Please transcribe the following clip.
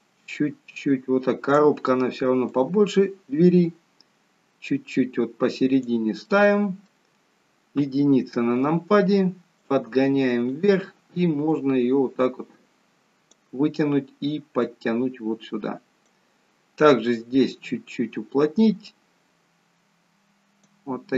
чуть-чуть, вот так, коробка она все равно побольше двери, чуть-чуть вот посередине ставим, единица на нампаде, подгоняем вверх, и можно ее вот так вот вытянуть и подтянуть вот сюда. Также здесь чуть-чуть уплотнить. Вот